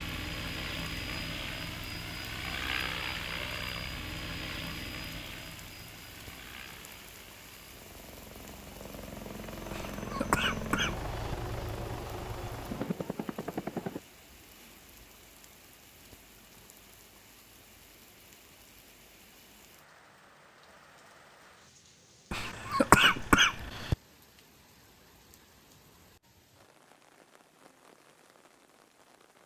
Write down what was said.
(no speech)